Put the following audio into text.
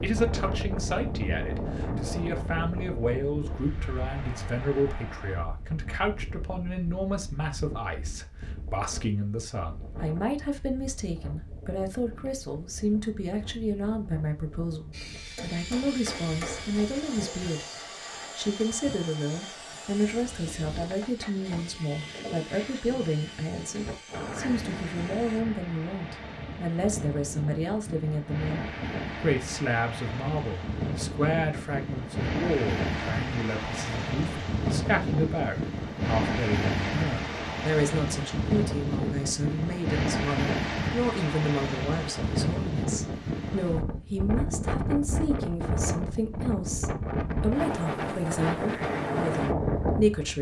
It is a touching sight, he added, to see a family of whales grouped around its venerable patriarch and couched upon an enormous mass of ice, basking in the sun. I might have been mistaken, but I thought Crystal seemed to be actually alarmed by my proposal. But I don't know his voice, and I don't know his beard. She considered a little, and addressed herself directly to me once more. Like every building, I answered, seems to give you more room than you want. Unless there is somebody else living at the mill. Great slabs of marble, squared fragments of wall, and triangular pieces of roof scattered about, half buried in the earth. There is not such a beauty among thy serving maidens, mother, nor even among the wives of his holiness. No, he must have been seeking for something else. A letter, for example, with a nicotry